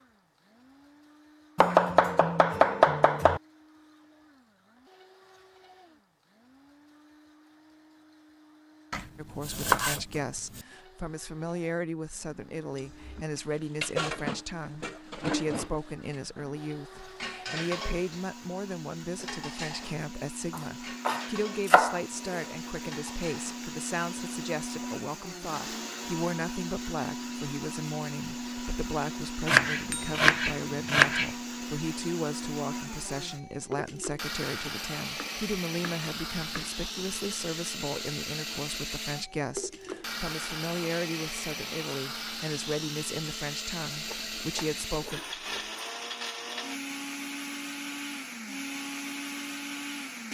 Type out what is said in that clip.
Course with the French guests, from his familiarity with southern Italy and his readiness in the French tongue, which he had spoken in his early youth. And he had paid more than one visit to the French camp at Sigma. Tito gave a slight start and quickened his pace, for the sounds had suggested a welcome thought. He wore nothing but black, for he was in mourning, but the black was presently to be covered by a red mantle, for he too was to walk in procession as Latin secretary to the Ten. Tito Melema had become conspicuously serviceable in the intercourse with the French guests, from his familiarity with southern Italy and his readiness in the French tongue, which he had spoken.